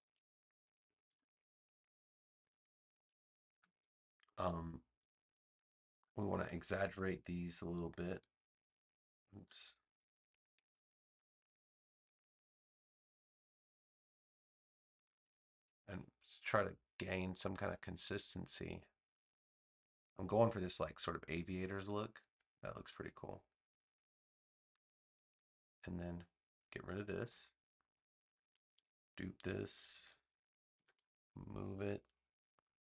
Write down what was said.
We want to exaggerate these a little bit. Oops. And try to gain some kind of consistency. I'm going for this like sort of aviators look. That looks pretty cool. And then get rid of this. Dupe this. Move it.